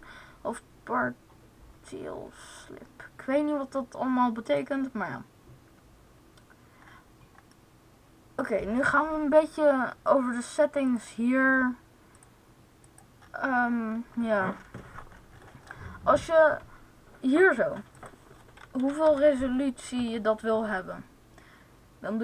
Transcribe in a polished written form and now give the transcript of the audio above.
Of partial slip. Ik weet niet wat dat allemaal betekent, maar ja. Oké, nu gaan we een beetje over de settings hier. Ja. Als je hier zo, hoeveel resolutie je dat wil hebben.